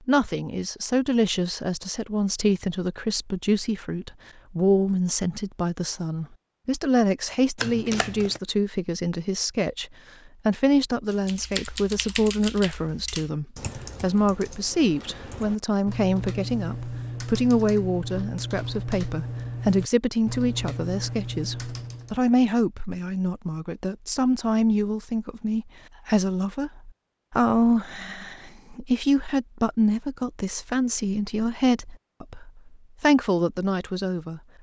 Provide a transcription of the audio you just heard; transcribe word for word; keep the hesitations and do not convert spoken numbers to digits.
Nothing is so delicious as to set one's teeth into the crisp, juicy fruit, warm and scented by the sun. Mister Lennox hastily introduced the two figures into his sketch, and finished up the landscape with a subordinate reference to them, as Margaret perceived when the time came for getting up, putting away water and scraps of paper, and exhibiting to each other their sketches. "But I may hope, may I not, Margaret, that some time you will think of me as a lover?" "Oh, if you had but never got this fancy into your head." Thankful that the night was over,